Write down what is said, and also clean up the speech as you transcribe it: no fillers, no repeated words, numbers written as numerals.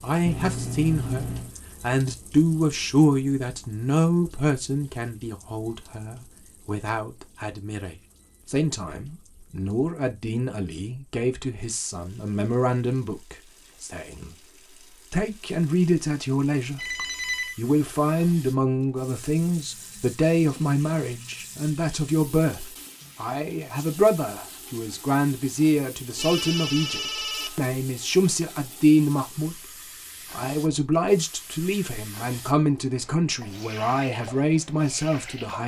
I have seen her, and do assure you that no person can behold her without admiration. Same time, Nur ad-Din Ali gave to his son a memorandum book, saying, "Take and read it at your leisure. You will find, among other things, the day of my marriage and that of your birth. I have a brother who is Grand Vizier to the Sultan of Egypt. His name is Shumsir ad-Din Mahmud. I was obliged to leave him and come into this country, where I have raised myself to the height